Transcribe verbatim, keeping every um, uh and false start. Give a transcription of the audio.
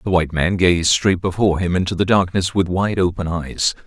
The white man gazed straight before him into the darkness with wide-open eyes.